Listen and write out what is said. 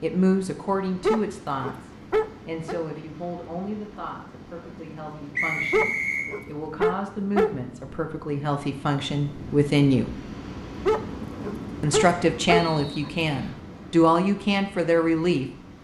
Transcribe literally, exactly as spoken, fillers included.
It moves according to its thoughts. And so if you hold only the thoughts of perfectly healthy function, it will cause the movements of perfectly healthy function within you. Constructive channel if you can. Do all you can for their relief,